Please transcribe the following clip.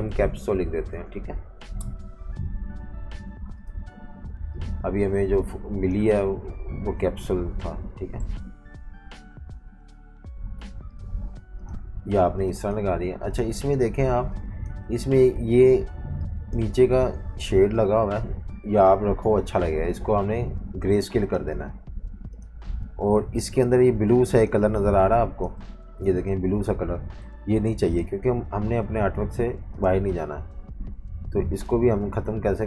हम कैप्सो लिख देते हैं, ठीक है। अभी हमें जो मिली है वो कैप्सूल था, ठीक है। या आपने इस तरह लगा दिया। अच्छा, इसमें देखें आप, इसमें ये नीचे का शेड लगा हुआ है, या आप रखो अच्छा लगेगा। इसको हमने ग्रे स्केल कर देना है। और इसके अंदर ये ब्लू सा एक कलर नज़र आ रहा है आपको, ये देखें ब्लू सा कलर, ये नहीं चाहिए क्योंकि हमने अपने आर्टवर्क से बाहर नहीं जाना है। तो इसको भी हम ख़त्म कैसे